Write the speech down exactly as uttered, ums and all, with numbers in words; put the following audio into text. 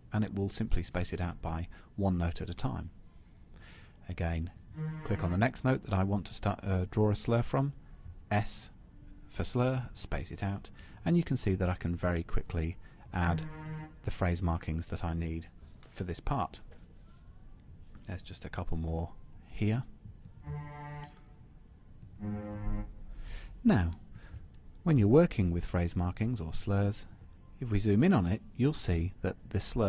and it will simply space it out by one note at a time. Again, click on the next note that I want to start uh, draw a slur from, S for slur, space it out, and you can see that I can very quickly add the phrase markings that I need for this part. There's just a couple more here. Now, when you're working with phrase markings or slurs, if we zoom in on it, you'll see that this slur